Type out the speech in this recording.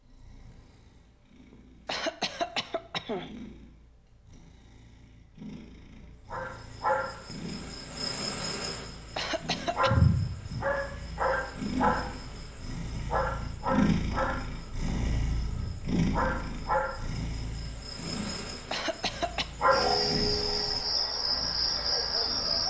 (no speech)